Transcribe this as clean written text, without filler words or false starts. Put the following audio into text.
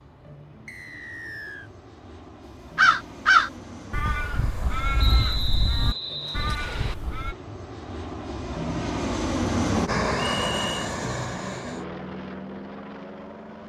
(no speech)